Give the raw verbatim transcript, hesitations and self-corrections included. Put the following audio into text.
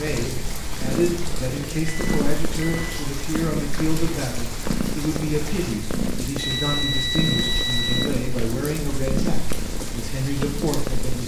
They added that in case the coadjutor should appear on the field of battle, it would be a pity that he should not be distinguished in the way by wearing a red hat, as Henry the Fourth had been